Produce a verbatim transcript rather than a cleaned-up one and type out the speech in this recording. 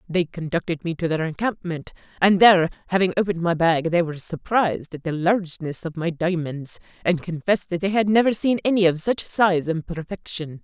They conducted me to their encampment, and there, having opened my bag, they were surprised at the largeness of my diamonds, and confessed that they had never seen any of such size and perfection.